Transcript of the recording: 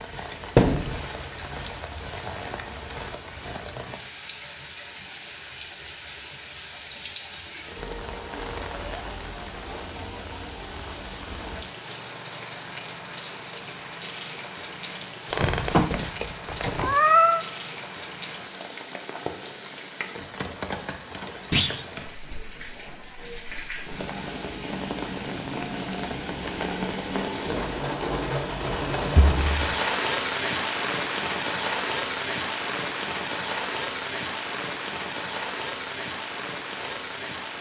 (no speech)